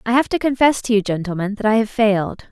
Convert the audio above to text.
I have to confess to you, gentlemen, that I have failed.